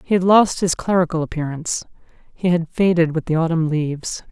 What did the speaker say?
He had lost his clerical appearance. He had faded with the autumn leaves.